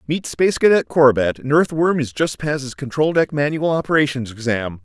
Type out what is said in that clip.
Meet Space Cadet Corbett, an Earthworm who's just passed his control deck manual operations exam.